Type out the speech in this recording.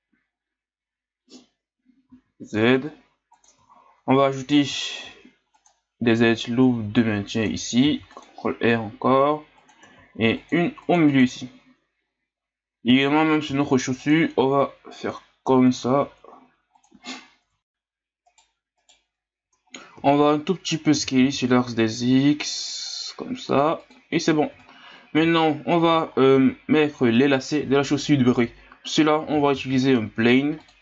Z. On va ajouter des échelons de maintien ici, CTRL R encore, et une au milieu ici. Également, même sur notre chaussure, on va faire comme ça. On va un tout petit peu scaler sur l'axe des X, comme ça, et c'est bon. Maintenant, on va mettre les lacets de la chaussure de bruit. Pour cela, on va utiliser un plane.